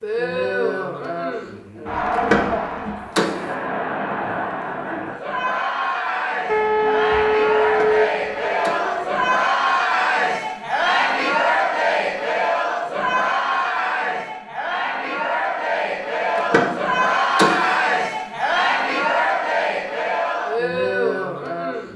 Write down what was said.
Boo.